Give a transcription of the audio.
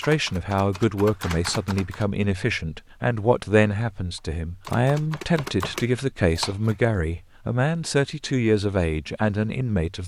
illustration of how a good worker may suddenly become inefficient, and what then happens to him, I am tempted to give the case of McGarry, a man 32 years of age and an inmate of